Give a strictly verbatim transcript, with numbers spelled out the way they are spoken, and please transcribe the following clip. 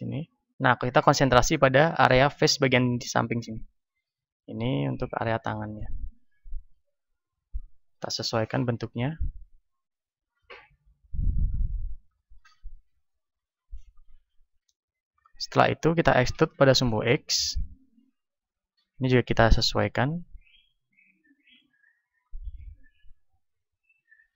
Ini. Nah, kita konsentrasi pada area face bagian di samping sini. Ini untuk area tangannya. Kita sesuaikan bentuknya. Setelah itu kita extrude pada sumbu X. Ini juga kita sesuaikan.